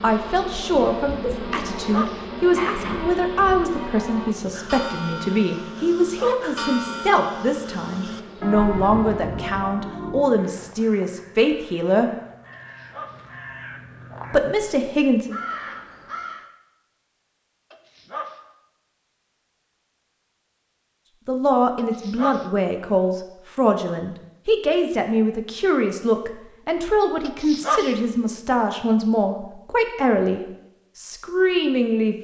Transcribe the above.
I felt sure from his attitude he was asking whether I was the person he suspected me to be. He was here as himself this time, no longer the Count or the mysterious faith healer. But Mr. Higginson... the law in its blunt way calls fraudulent. He gazed at me with a curious look, and twirled what he considered his moustache once more, quite airily, screamingly